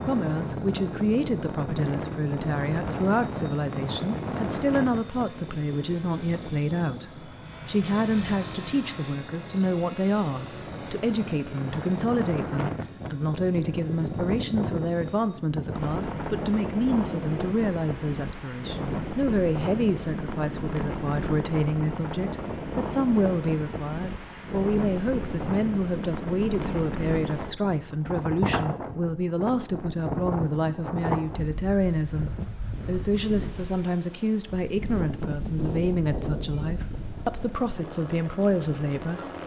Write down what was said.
Commerce, which had created the propertyless proletariat throughout civilization, had still another part to play which is not yet played out. She had and has to teach the workers to know what they are, to educate them, to consolidate them, and not only to give them aspirations for their advancement as a class, but to make means for them to realize those aspirations. No very heavy sacrifice will be required for attaining this object, but some will be required, for we may hope that men who have just waded through a period of strife and revolution will be the last to put up long with a life of mere utilitarianism, though socialists are sometimes accused by ignorant persons of aiming at such a life. Up the profits of the employers of labor,